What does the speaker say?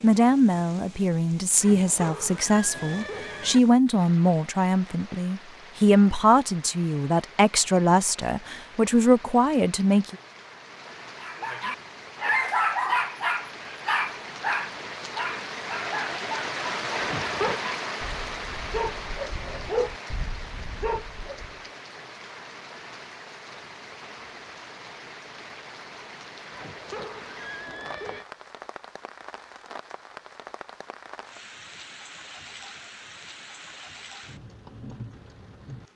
Madame Mel appearing to see herself successful, she went on more triumphantly. He imparted to you that extra luster which was required to make you...